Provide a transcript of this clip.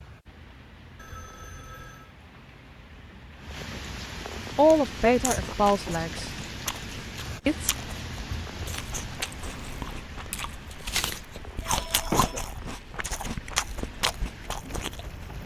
All of Peter and Paul's legs. It's